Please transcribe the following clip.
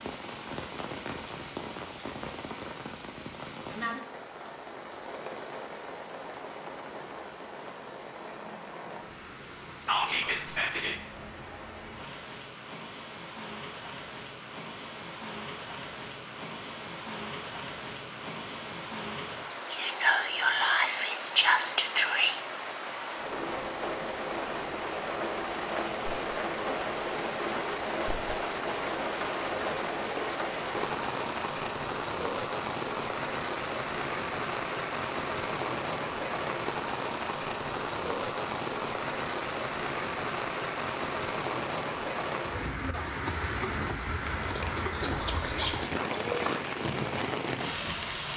Docking is accepted. You know your life is just a dream.